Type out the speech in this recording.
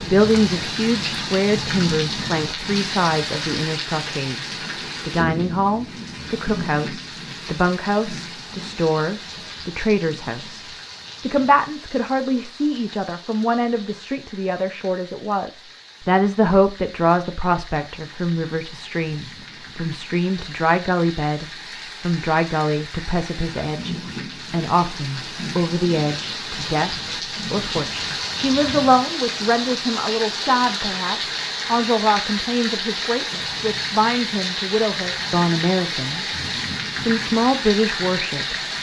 Buildings of huge squared timbers flanked 3 sides of the inner stockade: the dining hall, the cookhouse, the bunkhouse, the store, the trader's house. The combatants could hardly see each other from one end of the street to the other, short as it was. That is the hope that draws the prospector from river to stream, from stream to dry gully bed, from dry gully to precipice edge, and often over the edge to death or fortune. He lives alone, which renders him a little sad, perhaps. Enjolras complains of his greatness, which binds him to widowhood. Gone American. Some small British warships